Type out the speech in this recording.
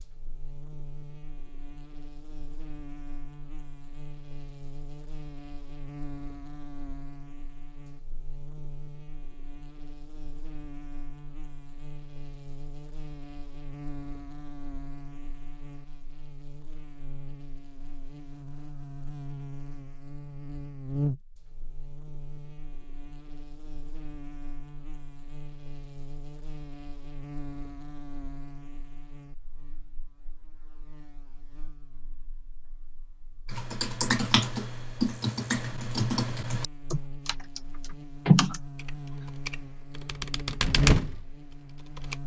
(no speech)